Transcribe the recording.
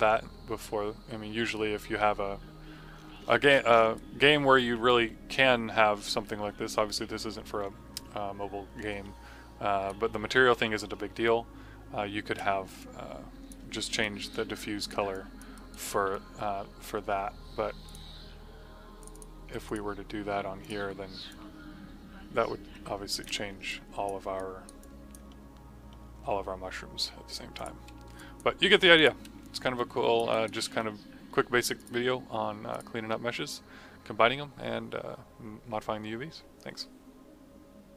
that before. I mean, usually if you have a game where you really can have something like this, obviously this isn't for a mobile game, but the material thing isn't a big deal. You could have just change the diffuse color for that, but if we were to do that on here, then that would obviously change all of our mushrooms at the same time. But you get the idea. It's kind of a cool, just kind of quick basic video on cleaning up meshes, combining them, and modifying the UVs. Thanks.